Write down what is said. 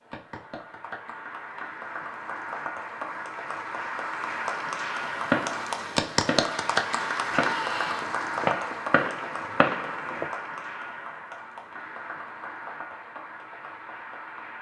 (no speech)